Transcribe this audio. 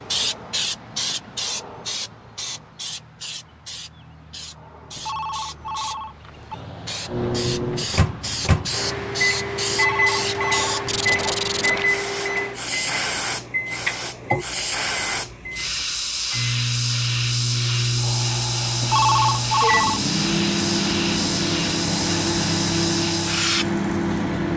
(no speech)